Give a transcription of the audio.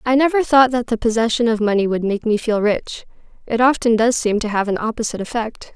I never thought that the possession of money would make me feel rich. It often does seem to have an opposite effect.